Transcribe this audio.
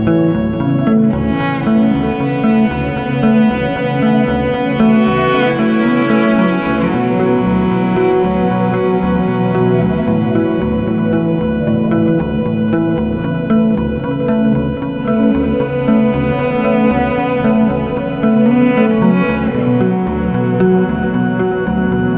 (no speech)